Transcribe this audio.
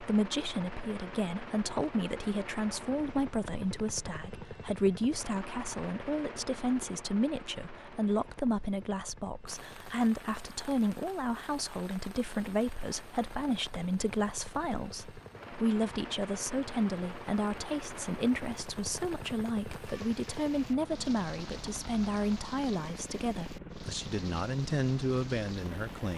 The magician appeared again and told me that he had transformed my brother into a stag, had reduced our castle and all its defences to miniature and locked them up in a glass box, and, after turning all our household into different vapours, had banished them into glass phials. We loved each other so tenderly, and our tastes and interests were so much alike, that we determined never to marry but to spend our entire lives together. She did not intend to abandon her claim